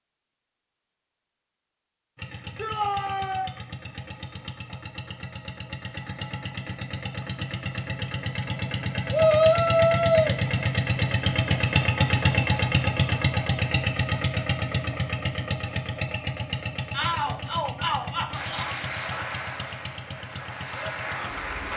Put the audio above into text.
Ow!